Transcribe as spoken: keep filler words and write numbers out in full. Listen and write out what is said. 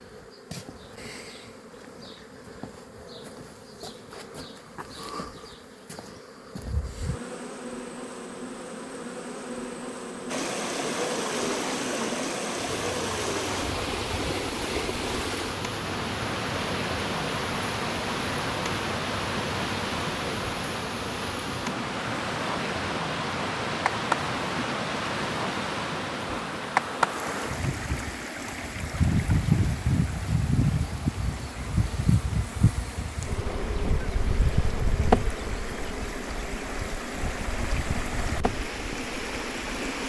(no speech)